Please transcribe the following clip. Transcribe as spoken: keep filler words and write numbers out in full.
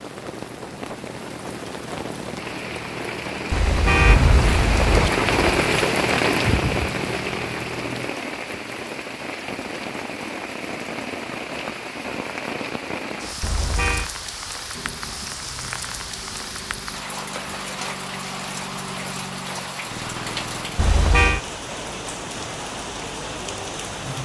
(no speech)